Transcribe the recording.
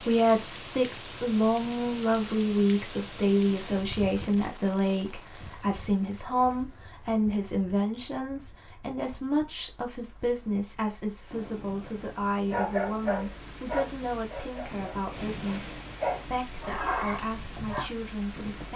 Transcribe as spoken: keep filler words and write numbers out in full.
We had six long, lovely weeks of daily association at the lake. I've seen his home, and his inventions, and as much of his business as is visible to the eye of a woman who doesn't know a tinker about business. Fact that I'll ask my children from